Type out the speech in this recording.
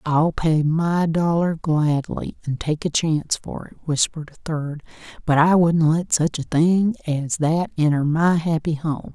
"I'll pay my $1 gladly and take a chance for it," whispered a third, "but I wouldn't let such a thing as that enter my happy home."